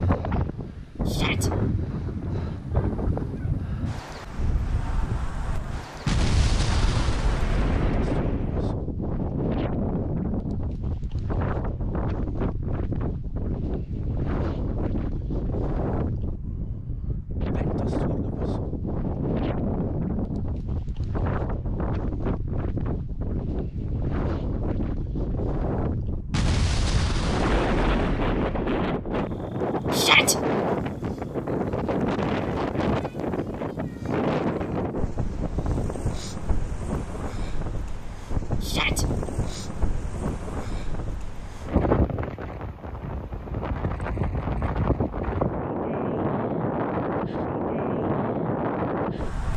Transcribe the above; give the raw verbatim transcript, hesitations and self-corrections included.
Shit! Shit!